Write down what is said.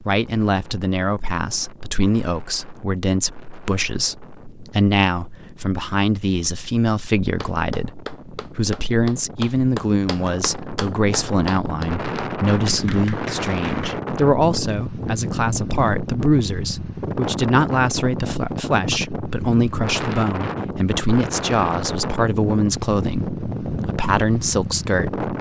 Right and left of the narrow pass between the oaks were dense bushes, and now from behind these a female figure glided, whose appearance even in the gloom was, though graceful in outline, noticeably strange. There were also, as a class apart, the bruisers, which did not lacerate the flesh, but only crushed the bone, and between its jaws was part of a woman's clothing, a patterned silk skirt.